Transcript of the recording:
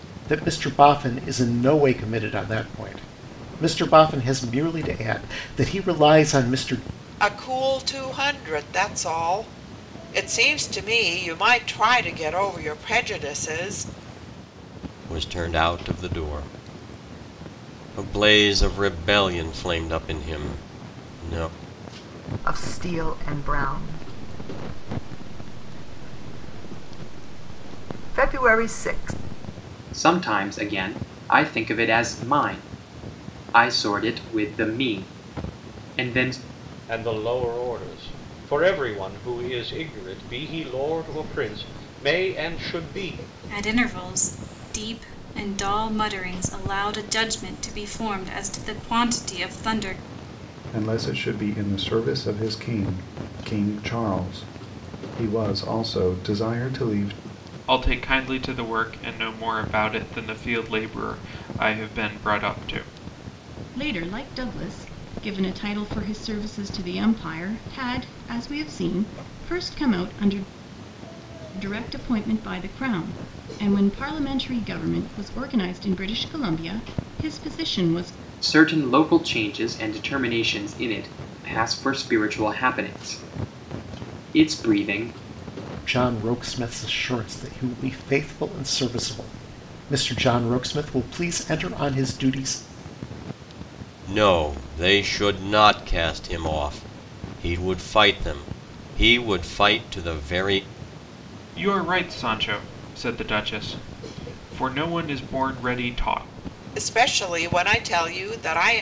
that Mr. Boffin is in no way committed on that point. Mr. Boffin has merely to add that he relies on Mr. A cool 200, that's all. It seems to me you might try to get over your prejudices. Was turned out of the door. A blaze of rebellion flamed up in him. No. Of steel and brown. February 6th. Sometimes, again, I think of it as mine. I sort it with the me, and then and the lower orders. For everyone who is ignorant, be he lord or prince, may and should be. At intervals, deep and dull mutterings allowed a judgment to be formed as to the quantity of thunder. Unless it should be in the service of his king, King Charles. He was also desired to leave. I'll take kindly to the work and know more about it than the field laborer I have been brought up to. Later, like Douglas, given a title for his services to the Empire, had, as we have seen, first come out under direct appointment by the Crown, and when parliamentary government was organized in British Columbia, his position was certain local changes and determinations in it pass for spiritual happenings. Its breathing. John Rokesmith's assurance that he will be faithful and serviceable. Mr. John Rokesmith will please enter on his duties. No, they should not cast him off. He would fight them. He would fight to the very... You are right, Sancho, said the Duchess, for no one is born ready taught. Especially when I tell you that I